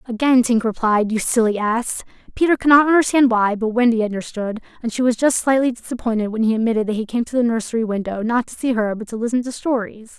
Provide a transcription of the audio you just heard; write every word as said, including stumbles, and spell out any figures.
Again, Tink replied, "You silly ass." Peter could not understand why, but Wendy understood, and she was just slightly disappointed when he admitted that he came to the nursery window not to see her but to listen to stories.